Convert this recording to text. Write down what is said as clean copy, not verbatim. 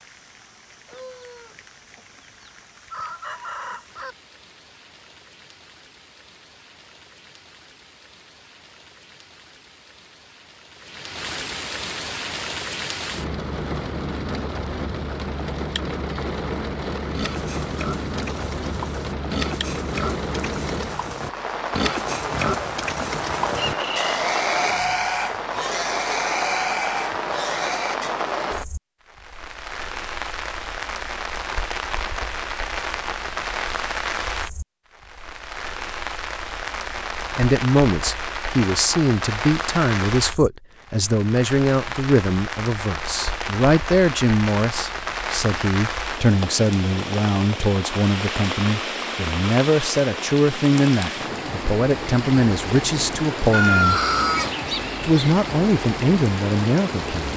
And at moments he was seen to beat time with his foot, as though measuring out the rhythm of a verse. "You're right there, Jim Morris," said he, turning suddenly round towards one of the company. "You never said a truer thing than that. The poetic temperament is riches to a poor man." It was not only from England that America came.